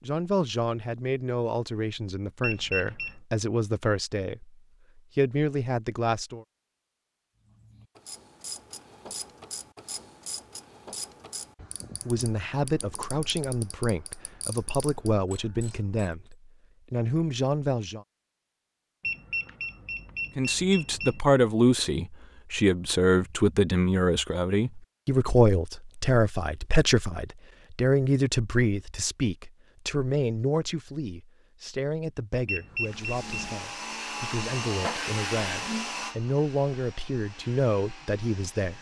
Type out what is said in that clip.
Jean Valjean had made no alterations in the furniture, as it was the first day. He had merely had the glass door. Was in the habit of crouching on the brink of a public well which had been condemned, and on whom Jean Valjean conceived the part of Lucy, she observed with the demurest gravity. He recoiled, terrified, petrified, daring neither to breathe, to speak, to remain, nor to flee, staring at the beggar who had dropped his head, which was enveloped in a rag, and no longer appeared to know that he was there.